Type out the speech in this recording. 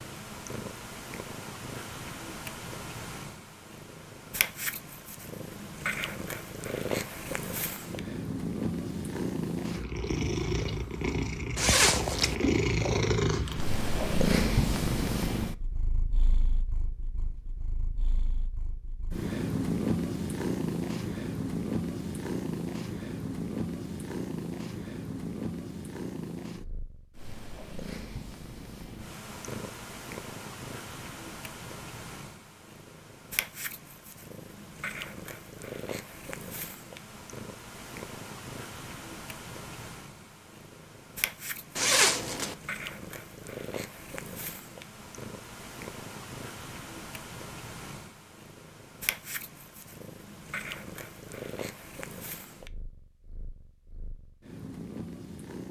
(no speech)